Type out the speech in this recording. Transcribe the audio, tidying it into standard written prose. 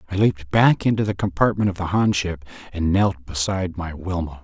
I leaped back into the compartment of the Han ship and knelt beside my Wilma.